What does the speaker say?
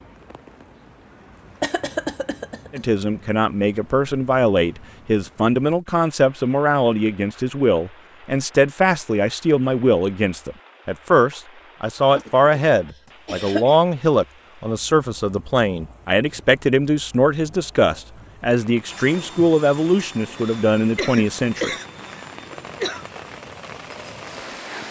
Magnetism cannot make a person violate his fundamental concepts of morality against his will, and steadfastly I steeled my will against them. At first, I saw it far ahead, like a long hillock on the surface of the plain. I had expected him to snort his disgust, as the extreme school of evolutionists would have done in the 20th century.